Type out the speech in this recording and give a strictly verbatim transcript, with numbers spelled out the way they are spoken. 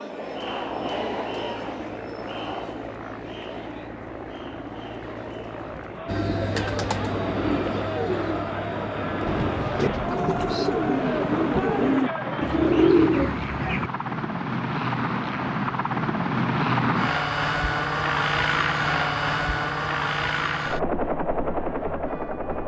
(no speech)